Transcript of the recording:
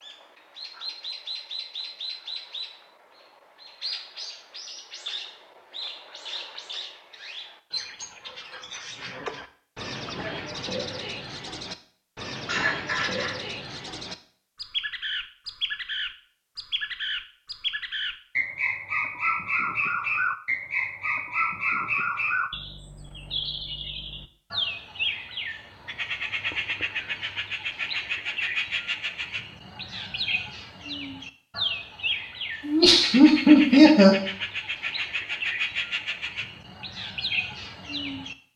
Yeah.